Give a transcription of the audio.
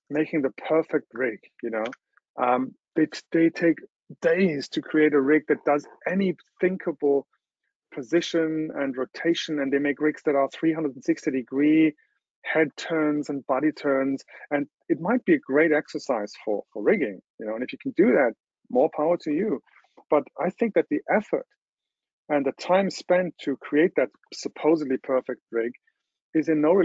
making the perfect rig, you know. They take days to create a rig that does any thinkable position and rotation, and they make rigs that are 360-degree head turns and body turns, and it might be a great exercise for rigging, you know, and if you can do that, more power to you. But I think that the effort and the time spent to create that supposedly perfect rig is in no